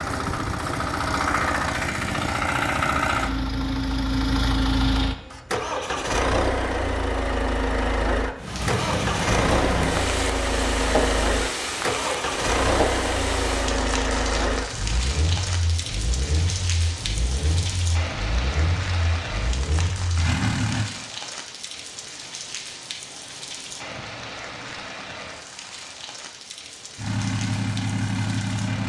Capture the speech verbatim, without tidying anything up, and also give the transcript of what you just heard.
(no speech)